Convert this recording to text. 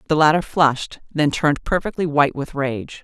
The latter flushed, then turned perfectly white with rage.